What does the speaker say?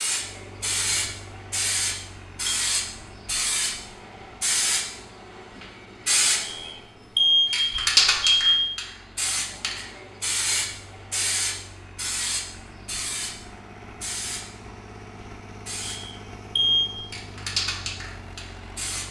(no speech)